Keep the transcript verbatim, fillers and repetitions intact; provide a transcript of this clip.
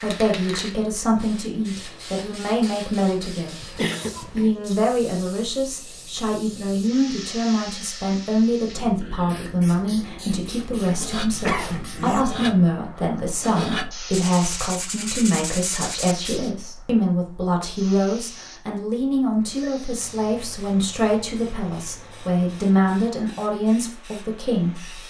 I beg you to get us something to eat, that we may make merry together. Being very avaricious, Shai Ibrahim determined to spend only the tenth part of the money and to keep the rest to himself. I asked no more than the sum it has cost me to make her such as she is. Screaming with blood he rose, and leaning on two of his slaves went straight to the palace, where he demanded an audience of the king.